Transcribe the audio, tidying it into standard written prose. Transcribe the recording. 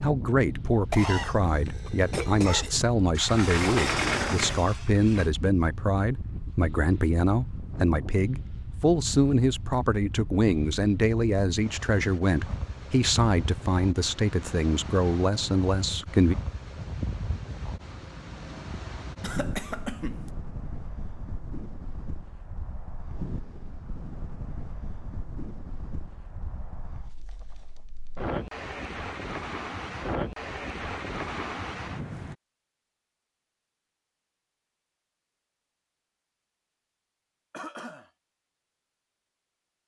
How great, poor Peter cried, yet I must sell my Sunday wig, the scarf pin that has been my pride, my grand piano, and my pig. Full soon his property took wings, and daily as each treasure went, he sighed to find the stated things grow less and less convenient.